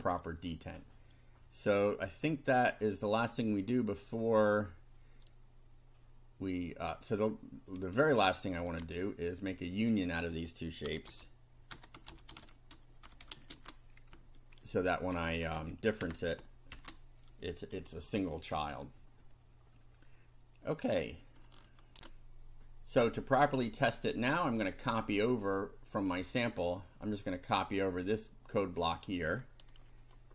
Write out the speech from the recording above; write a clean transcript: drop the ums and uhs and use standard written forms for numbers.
proper detent. So I think that is the last thing we do before we, so the very last thing I want to do is make a union out of these two shapes, so that when I difference it, it's a single child. Okay, so to properly test it now, I'm going to copy over from my sample. I'm just going to copy over this code block here,